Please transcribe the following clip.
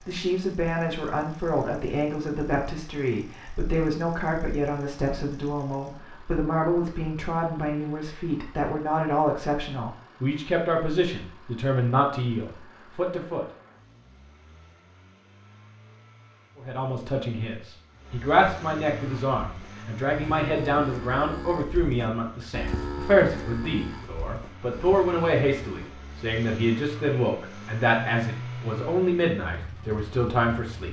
The sheaves of banners were unfurled at the angles of the baptistery, but there was no carpet yet on the steps of the Duomo, for the marble was being trodden by numerous feet that were not at all exceptional. We each kept our position, determined not to yield, foot to foot. Head almost touching his. He grasped my neck with his arm, and dragging my head down to the ground, overthrew me on the sand. Affairs with thee, Thor. But Thor went away hastily, saying that he had just then woke, and that as it was only midnight, there was still time for sleep.